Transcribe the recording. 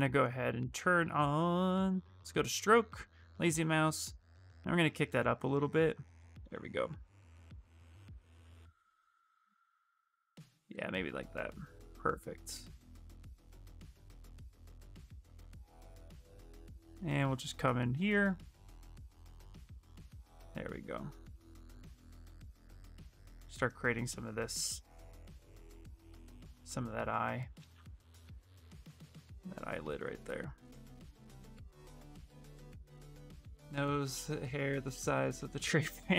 I'm going to go ahead and turn on, let's go to stroke, lazy mouse, and we're going to kick that up a little bit. There we go. Yeah, maybe like that. Perfect. And we'll just come in here. There we go. Start creating some of this, some of that eye. That eyelid right there. Nose hair the size of the tray fan.